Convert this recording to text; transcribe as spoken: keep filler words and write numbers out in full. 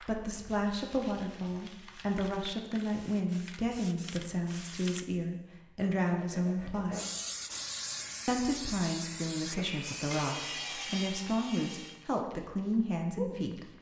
but the splash of the waterfall and the rush of the night wind deadened the sounds to his ear and drowned his own reply. Scented pines grew in the fissures of the rock, and their strong roots helped the clinging hands and feet